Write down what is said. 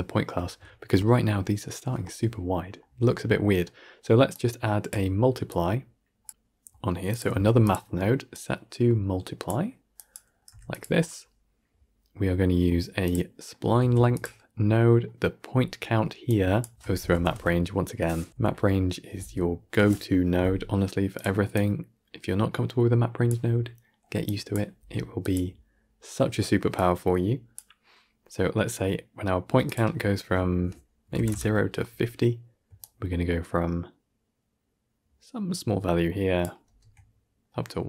the point class, because right now these are starting super wide. It looks a bit weird. So let's just add a multiply on here. So another math node set to multiply like this. We are going to use a spline length node. The point count here goes through a map range. Once again, map range is your go-to node, honestly, for everything. If you're not comfortable with a map range node, get used to it. It will be such a superpower for you. So let's say when our point count goes from maybe 0 to 50, we're going to go from some small value here up to